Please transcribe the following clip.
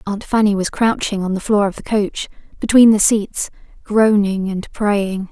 Aunt Fanny was crouching on the floor of the coach, between the seats, groaning and praying.